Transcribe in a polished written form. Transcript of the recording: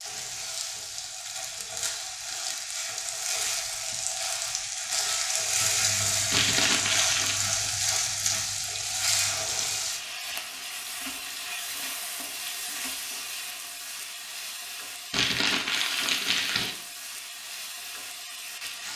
(no speech)